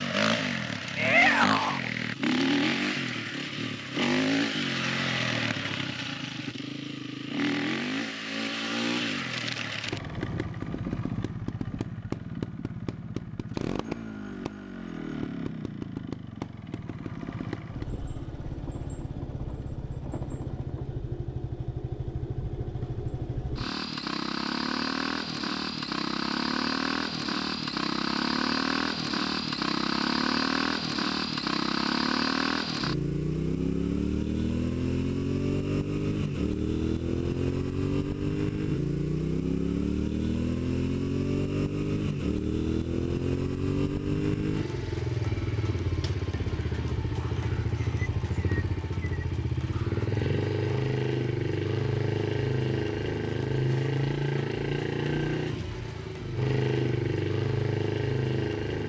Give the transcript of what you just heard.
(no speech)